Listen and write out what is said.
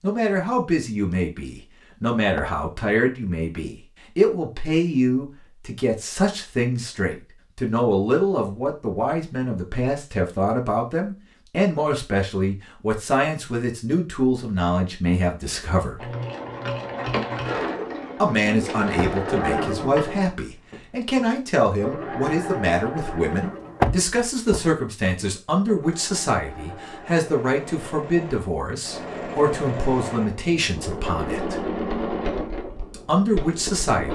No matter how busy you may be, no matter how tired you may be, it will pay you to get such things straight, to know a little of what the wise men of the past have thought about them, and more especially, what science with its new tools of knowledge may have discovered. A man is unable to make his wife happy, and can I tell him what is the matter with women? Discusses the circumstances under which society has the right to forbid divorce or to impose limitations upon it. Under which society